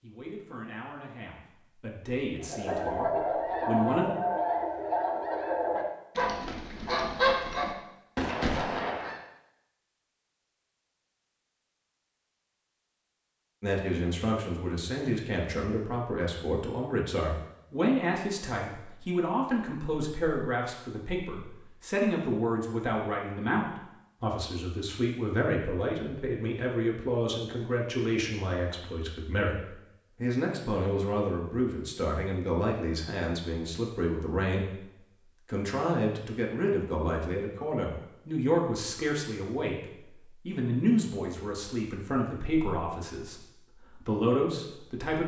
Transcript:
He waited for an hour and a half, a day it seemed to him, when one of that his instructions were to send his capture under proper escort to Amritsar. When at his type, he would often compose paragraphs for the paper, setting up the words without writing them out. Officers of this fleet were very polite and paid me every applause and congratulation my exploits could merit. His next pony was rather a brute at starting, and Golightly's hands, being slippery with the rain, contrived to get rid of Golightly at a corner. New York was scarcely awake. Even the newsboys were asleep in front of the paper offices. The lotos, the type of